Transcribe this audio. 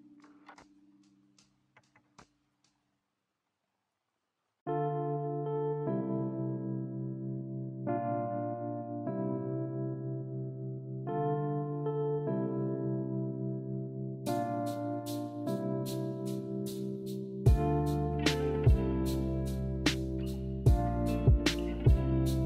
(no speech)